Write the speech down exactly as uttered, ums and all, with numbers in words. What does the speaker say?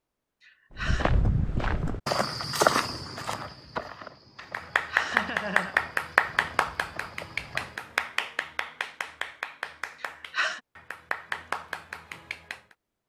(no speech)